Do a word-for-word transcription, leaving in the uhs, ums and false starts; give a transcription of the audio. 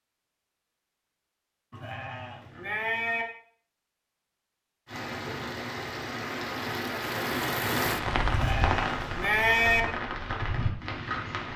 (no speech)